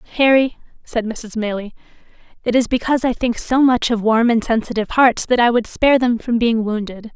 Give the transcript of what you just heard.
"Harry," said Mrs. Maylie, "it is because I think so much of warm and sensitive hearts that I would spare them from being wounded.